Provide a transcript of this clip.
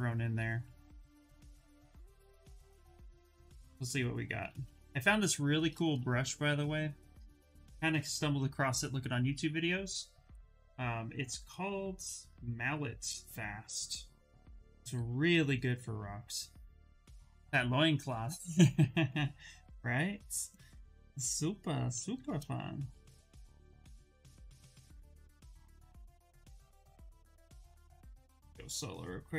thrown in there. We'll see what we got. I found this really cool brush, by the way. Kind of stumbled across it looking on YouTube videos. It's called Mallet Fast. It's really good for rocks. That loincloth. Right? Super, super fun. Go solo real quick.